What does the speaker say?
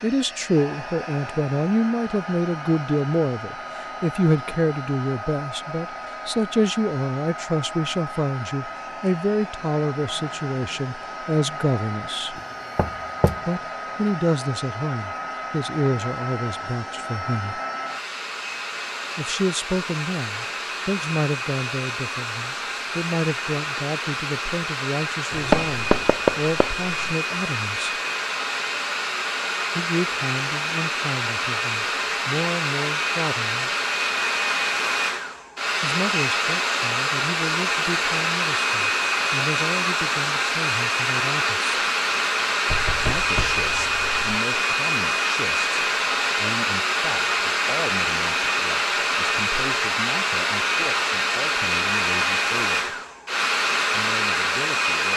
"It is true," her aunt went on, "you might have made a good deal more of it, if you had cared to do your best. But, such as you are, I trust we shall find you a very tolerable situation as governess." But when he does this at home, his ears are always boxed for him. If she had spoken then, things might have gone very differently. It might have brought Godfrey to the point of righteous resolve or of passionate utterance. He grew kinder and kinder to her, more and more fatherly. His mother is quite sure that he will live to be Prime Minister, and has already begun to train him for that office. Like a schist, the most prominent schist, and in fact all metamorphic rock, is composed of mica and quartz and alternating lazy foliage. And their ability